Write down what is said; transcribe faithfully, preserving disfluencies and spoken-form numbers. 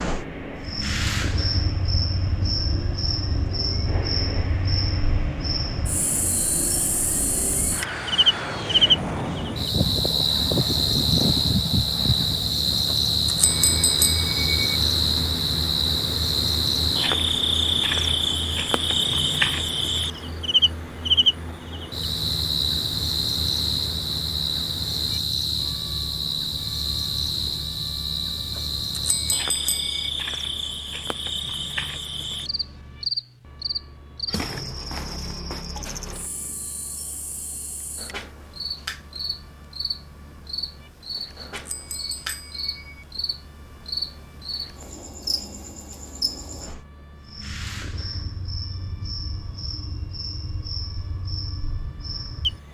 (no speech)